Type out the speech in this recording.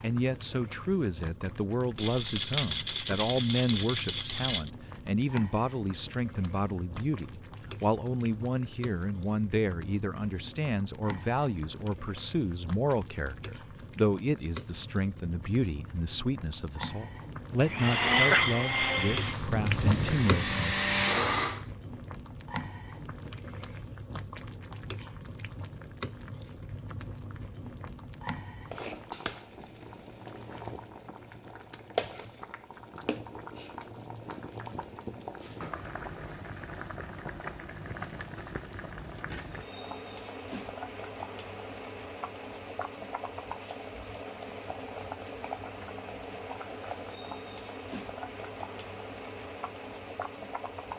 And yet so true is it that the world loves its own, that all men worship talent, and even bodily strength and bodily beauty, while only one here and one there either understands or values or pursues moral character, though it is the strength and the beauty and the sweetness of the soul. Let not self-love, wit, craft, and timorousness